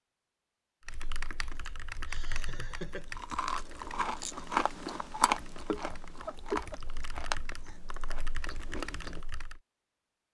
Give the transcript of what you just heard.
(no speech)